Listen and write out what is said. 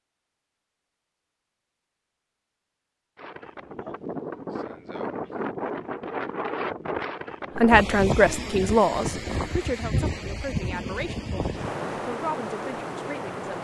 and had transgressed the king's laws. Richard held something approaching admiration for him, for Robin's adventures greatly resembled